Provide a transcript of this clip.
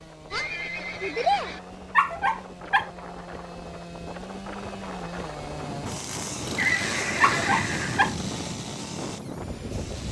(no speech)